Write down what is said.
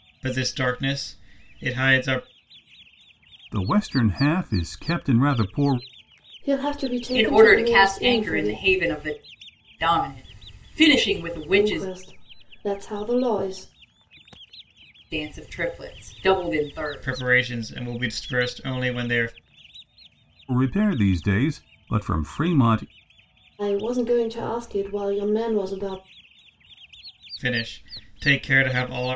But this darkness, it hides our... The western half is kept in rather poor... He'll have to be taken in order to cast anchor in the haven of the dominant, finishing with the witches... That's how the law is. Dance of triplets, doubled in thirds. Preparations, and will be dispersed only when they're... repaired these days, but from Fremont... I wasn't going to ask it while your man was about... Finish. Take care to have all